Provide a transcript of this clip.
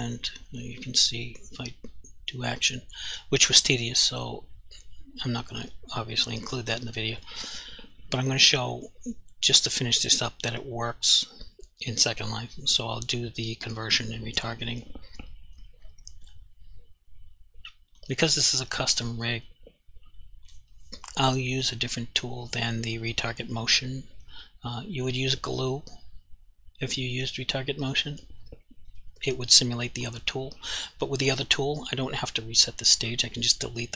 and you can see if I do action, which was tedious, so I'm not going to obviously include that in the video, but I'm going to show, just to finish this up, that it works in Second Life. So I'll do the conversion and retargeting. Because this is a custom rig, I'll use a different tool than the retarget motion. You would use glue if you used retarget motion. It would simulate the other tool, but with the other tool I don't have to reset the stage. I can just delete